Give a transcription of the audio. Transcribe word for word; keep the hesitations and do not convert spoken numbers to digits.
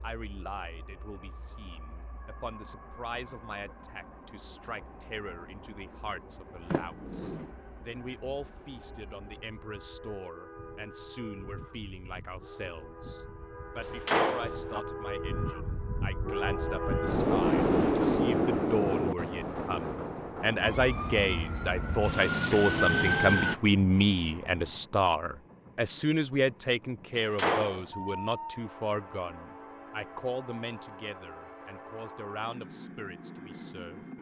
I relied it will be seen, upon the surprise of my attack, to strike terror into the hearts of the louts. Then we all feasted on the Emperor's store, and soon were feeling like ourselves. But before I started my engine, I glanced up at the sky to see if the dawn were yet come. And as I gazed, I thought I saw something come between me and a star. As soon as we had taken care of those who were not too far gone, I called the men together and caused a round of spirits to be served.